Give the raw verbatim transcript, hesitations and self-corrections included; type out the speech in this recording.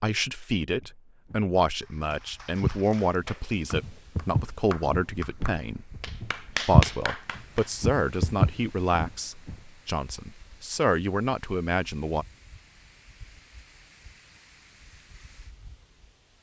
I should feed it, and wash it much, and with warm water to please it, not with cold water to give it pain. Boswell. But, sir, does not heat relax? Johnson. Sir, you are not to imagine the water